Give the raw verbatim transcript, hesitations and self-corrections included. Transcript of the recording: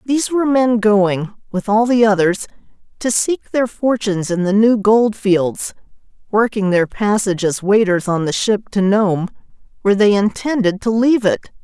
These were men going, with all the others, to seek their fortunes in the new gold fields, working their passage as waiters on the ship to Nome, where they intended to leave it.